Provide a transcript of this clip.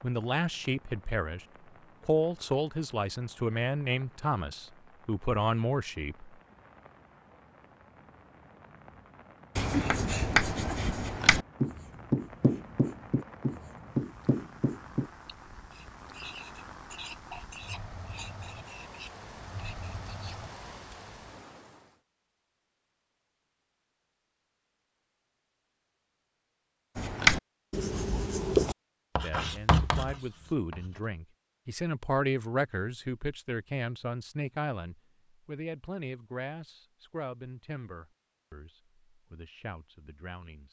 When the last sheep had perished, Cole sold his license to a man named Thomas, who put on more sheep. And supplied with food and drink. He sent a party of wreckers who pitched their camps on Snake Island, where they had plenty of grass, scrub, and timber, were the shouts of the drowning